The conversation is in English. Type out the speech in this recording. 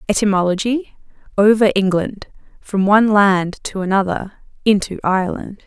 Etymology: over England, from one land to another, into Ireland.